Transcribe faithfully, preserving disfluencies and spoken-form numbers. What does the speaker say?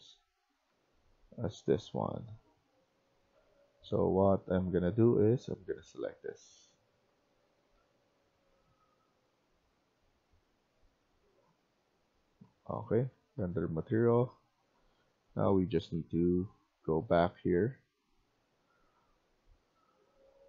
as this one. So what I'm gonna do is I'm gonna select this. Okay, render material. Now we just need to go back here